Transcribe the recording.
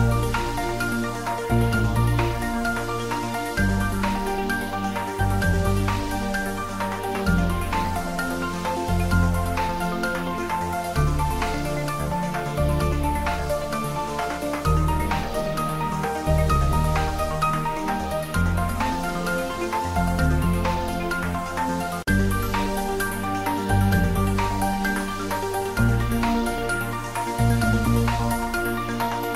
(no speech)